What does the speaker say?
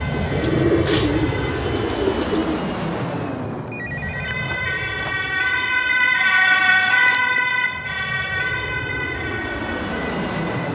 (no speech)